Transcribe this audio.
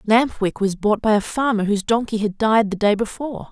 Lampwick was bought by a farmer whose donkey had died the day before.